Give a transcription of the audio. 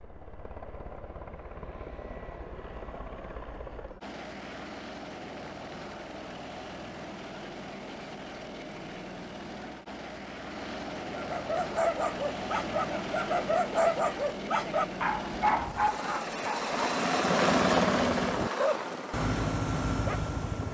(no speech)